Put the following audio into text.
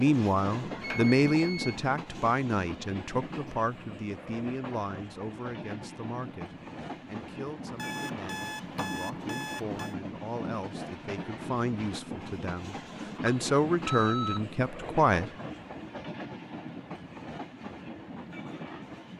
Meanwhile, the Malians attacked by night and took the part of the Athenian lines over against the market, and killed some of the men, and brought in corn and all else that they could find useful to them, and so returned and kept quiet.